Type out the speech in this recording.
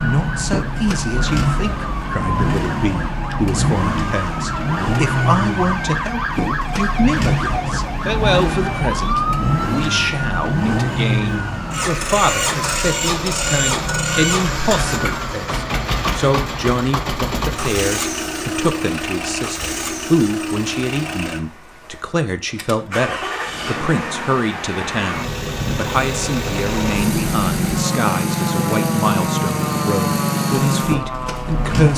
"Not so easy as you think," cried the little bee who was falling first. "If I weren't to help you, you'd never guess." "Farewell for the present. We shall meet again. Your father has settled this kind an impossible test." So Johnny plucked the pears and took them to his sister, who, when she had eaten them, declared she felt better. The prince hurried to the town, but Hyacinthia remained behind, disguised as a white milestone in the road, with his feet and cursed